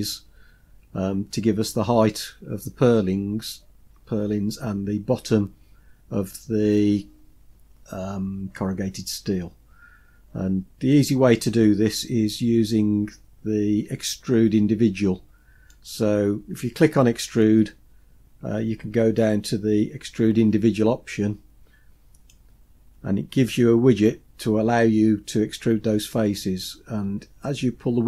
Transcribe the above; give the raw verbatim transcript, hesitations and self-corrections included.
um, to give us the height of the purlins, purlins and the bottom of the um, corrugated steel. And the easy way to do this is using the extrude individual. So if you click on extrude, uh, you can go down to the extrude individual option, and it gives you a widget to allow you to extrude those faces. And as you pull the